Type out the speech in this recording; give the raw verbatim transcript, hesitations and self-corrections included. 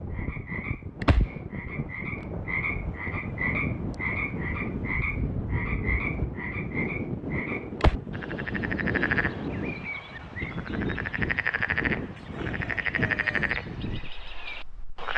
(no speech)